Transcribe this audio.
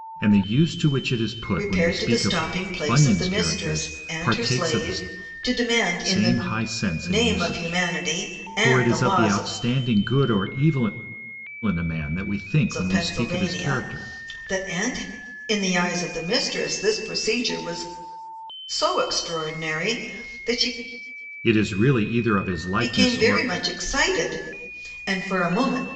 and the use to which it is put when we speak of Bunyan's characters partakes of the same high sense in usage. For it is of the outstanding good or evil in a man that we think when we speak of his character. In the eyes of the mistress, this procedure was so extraordinary that she it is really either of his likeness became very much excited, and for a moment